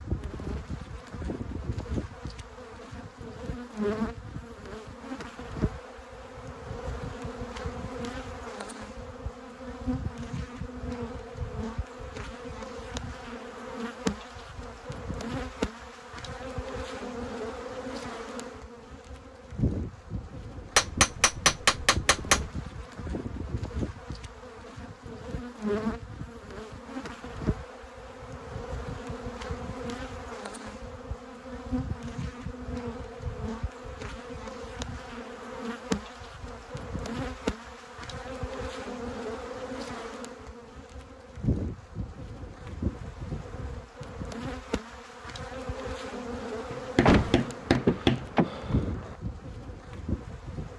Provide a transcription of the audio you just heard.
(no speech)